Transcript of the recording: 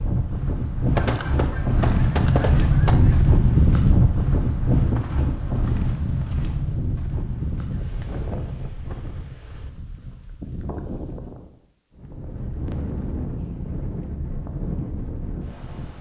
(no speech)